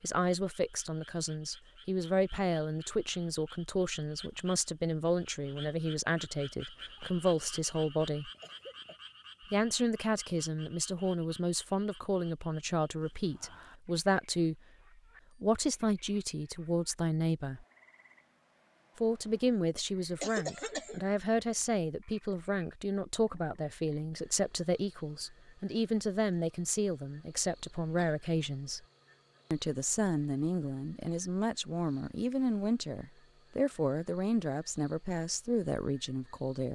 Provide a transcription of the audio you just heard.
His eyes were fixed on the cousins. He was very pale, and the twitchings or contortions, which must have been involuntary whenever he was agitated, convulsed his whole body. The answer in the catechism that Mr. Horner was most fond of calling upon a child to repeat was that to "What is thy duty towards thy neighbour?" For, to begin with, she was of rank, and I have heard her say that people of rank do not talk about their feelings except to their equals, and even to them they conceal them, except upon rare occasions. To the sun than England, and is much warmer, even in winter. Therefore, the raindrops never pass through that region of cold air.